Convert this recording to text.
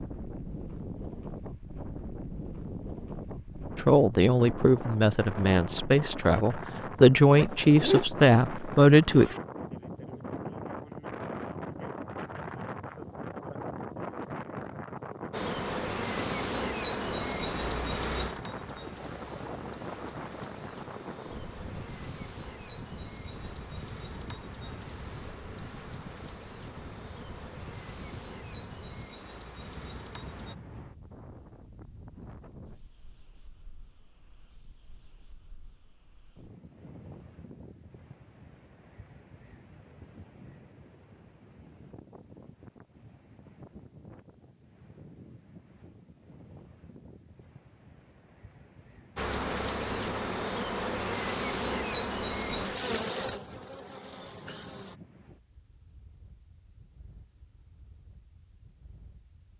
The only proven method of manned space travel, the Joint Chiefs of Staff voted to